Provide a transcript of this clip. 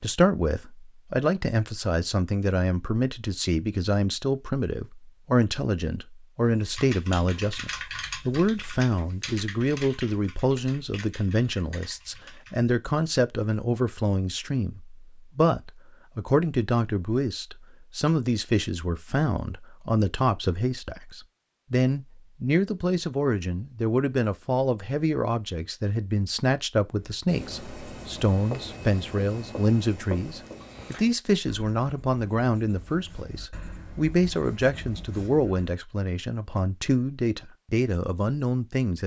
To start with, I'd like to emphasize something that I am permitted to see because I am still primitive, or intelligent, or in a state of maladjustment. The word found is agreeable to the repulsions of the conventionalists and their concept of an overflowing stream. But, according to Dr. Buist, some of these fishes were found on the tops of haystacks. Then, near the place of origin, there would have been a fall of heavier objects that had been snatched up with the snakes. Stones, fence rails, limbs of trees. If these fishes were not upon the ground in the first place, we base our objections to the whirlwind explanation upon two data of unknown things